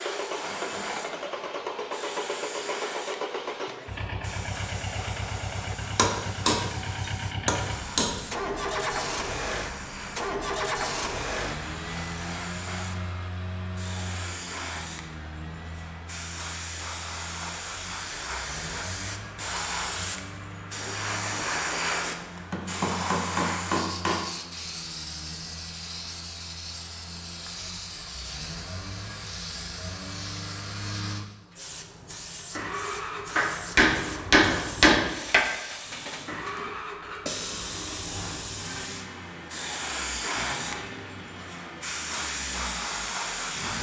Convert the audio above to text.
(no speech)